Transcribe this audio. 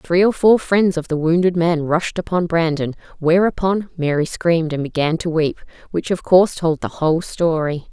3 or 4 friends of the wounded man rushed upon Brandon, whereupon Mary screamed and began to weep, which of course told the whole story.